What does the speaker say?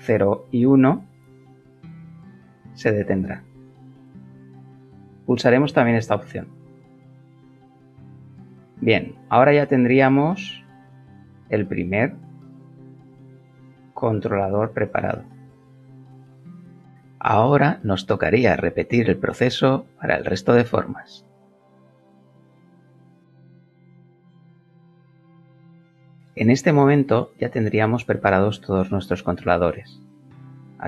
0 y 1 se detendrá. Pulsaremos también esta opción. Bien, ahora ya tendríamos el primer controlador preparado. Ahora nos tocaría repetir el proceso para el resto de formas. En este momento ya tendríamos preparados todos nuestros controladores.